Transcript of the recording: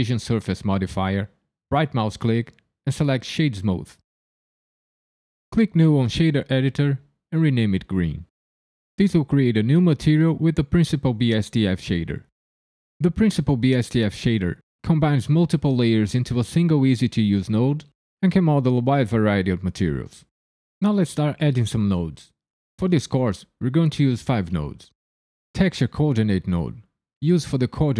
Vision Surface Modifier, right mouse click and select Shade Smooth. Click New on Shader Editor and rename it Green. This will create a new material with the Principled BSDF shader. The Principled BSDF shader combines multiple layers into a single easy-to-use node and can model a wide variety of materials. Now let's start adding some nodes. For this course, we're going to use 5 nodes. Texture Coordinate node, used for the coordinate